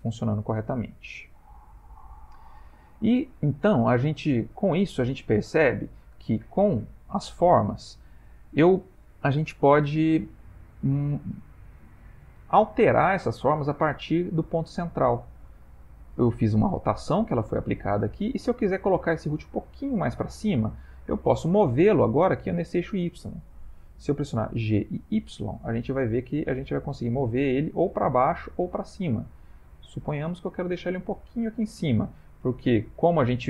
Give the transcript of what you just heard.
funcionando corretamente. E então, com isso, a gente percebe que com as formas, a gente pode alterar essas formas a partir do ponto central. Eu fiz uma rotação, que ela foi aplicada aqui, e se eu quiser colocar esse root um pouquinho mais para cima, eu posso movê-lo agora aqui nesse eixo Y. Se eu pressionar G e Y, a gente vai ver que a gente vai conseguir mover ele ou para baixo ou para cima. Suponhamos que eu quero deixar ele um pouquinho aqui em cima, porque como a gente